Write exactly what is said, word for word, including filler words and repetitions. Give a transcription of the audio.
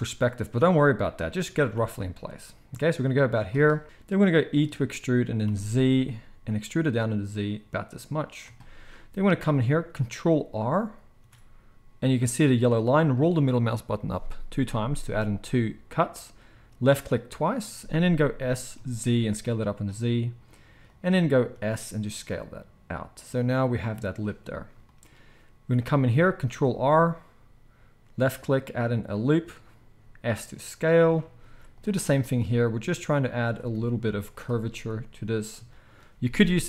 perspective, but don't worry about that. Just get it roughly in place. Okay, so we're going to go about here. Then we're going to go E to extrude and then Z and extrude it down into Z about this much. Then we're going to come in here, Control R, and you can see the yellow line. Roll the middle mouse button up two times to add in two cuts. Left click twice, and then go S, Z, and scale that up into Z. And then go S and just scale that out. So now we have that lip there. We're going to come in here, Control R, left click, add in a loop, S to scale. Do the same thing here. We're just trying to add a little bit of curvature to this. You could use